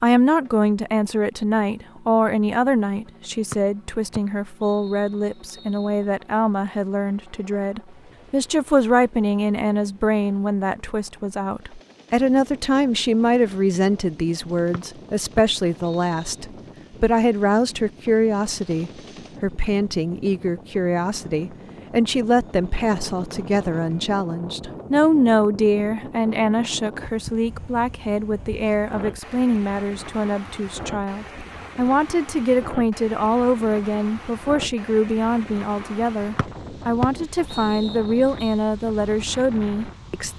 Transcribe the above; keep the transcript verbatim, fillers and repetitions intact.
"I am not going to answer it tonight, or any other night," she said, twisting her full red lips in a way that Alma had learned to dread. Mischief was ripening in Anna's brain when that twist was out. At another time she might have resented these words, especially the last, but I had roused her curiosity, her panting, eager curiosity, and she let them pass altogether unchallenged. "No, no, dear," and Anna shook her sleek black head with the air of explaining matters to an obtuse child. "I wanted to get acquainted all over again before she grew beyond me altogether. I wanted to find the real Anna the letters showed me."